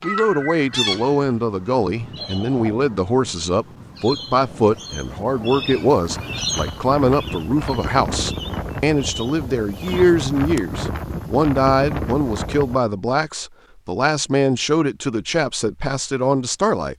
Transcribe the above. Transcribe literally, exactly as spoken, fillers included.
We rode away to the low end of the gully, and then we led the horses up, foot by foot, and hard work it was, like climbing up the roof of a house. Managed to live there years and years. One died, one was killed by the blacks. The last man showed it to the chaps that passed it on to Starlight.